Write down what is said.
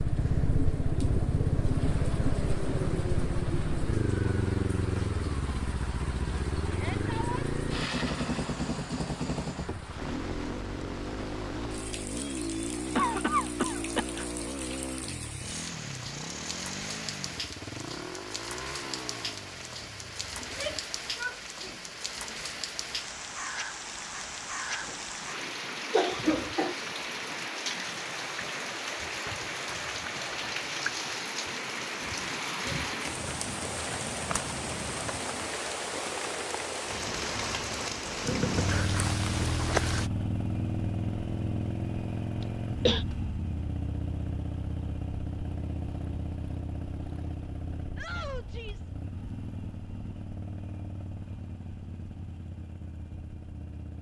(no speech)